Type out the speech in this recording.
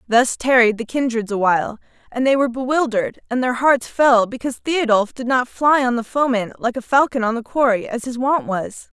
Thus tarried the kindreds awhile, and they were bewildered, and their hearts fell, because Theodulf did not fly on the foeman like a falcon on the quarry, as his wont was.